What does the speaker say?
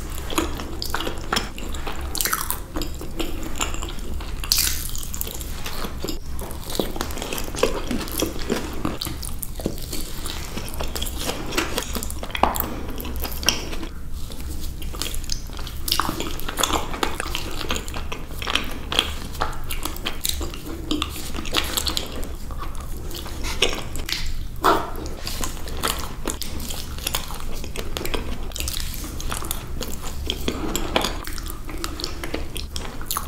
(no speech)